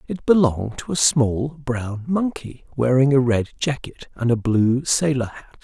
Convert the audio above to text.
It belonged to a small brown monkey wearing a red jacket and a blue sailor hat.